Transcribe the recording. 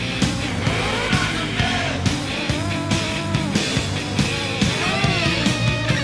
(no speech)